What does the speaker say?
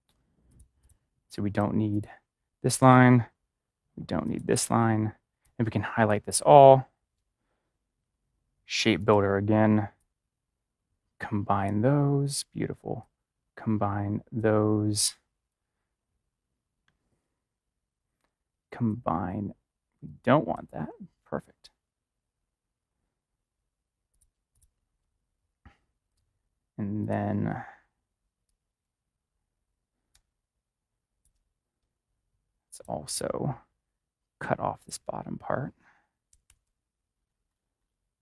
So we don't need this line. We don't need this line. And we can highlight this all. Shape builder again. Combine those. Beautiful. Combine those. Combine. We don't want that. Perfect. And then let's also cut off this bottom part.